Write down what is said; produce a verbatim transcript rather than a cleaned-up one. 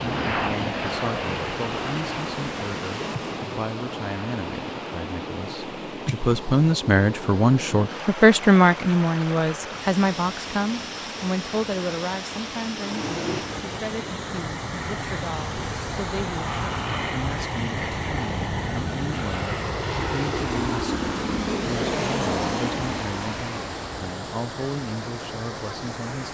and the cycle of both innocence and ardour, by which I am animated, cried Nicholas, to postpone this marriage for one short... Her first remark in the morning was, "Has my box come?" and when told that it would arrive some time during the day, she fretted and fumed, and wished her doll still baby would come, and asked me to tell me how Imogen came to be missing, and to tell her there is no errand in hell, and that all holy angels shower blessings on his